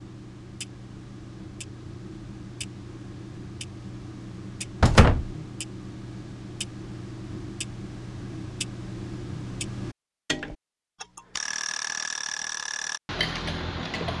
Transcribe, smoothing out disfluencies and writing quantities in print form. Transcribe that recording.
(no speech)